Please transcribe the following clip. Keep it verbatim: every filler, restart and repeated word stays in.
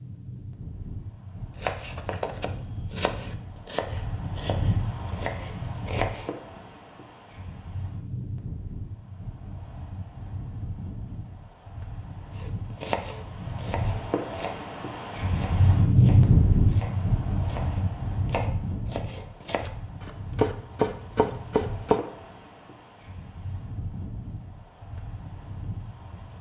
(no speech)